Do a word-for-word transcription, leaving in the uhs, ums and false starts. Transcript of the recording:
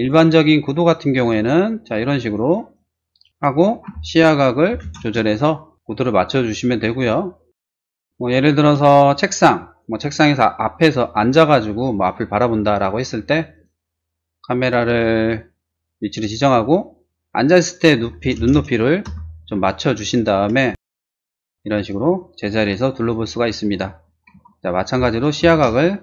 일반적인 구도 같은 경우에는 자 이런 식으로 하고 시야각을 조절해서 구도를 맞춰 주시면 되고요. 뭐 예를 들어서 책상, 뭐 책상에서 앞에서 앉아가지고 뭐 앞을 바라본다 라고 했을 때 카메라를 위치를 지정하고 앉았을 때 눈높이, 눈높이를 좀 맞춰 주신 다음에 이런 식으로 제자리에서 둘러볼 수가 있습니다. 자, 마찬가지로 시야각을